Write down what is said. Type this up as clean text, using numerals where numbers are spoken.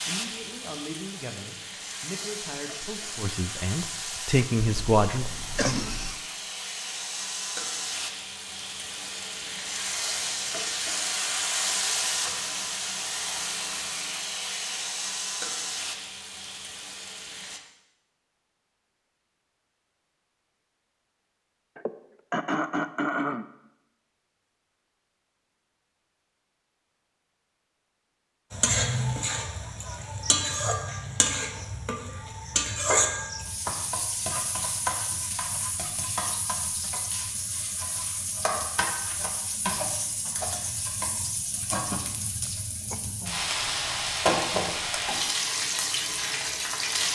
Immediately on leaving the government, Nicholas hired post forces and, taking his squadron,